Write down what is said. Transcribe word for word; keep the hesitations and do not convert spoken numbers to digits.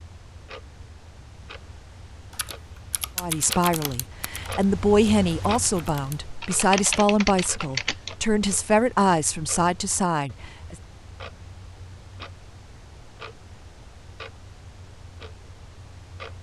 Body spiraling, and the boy Henny, also bound, beside his fallen bicycle, turned his ferret eyes from side to side.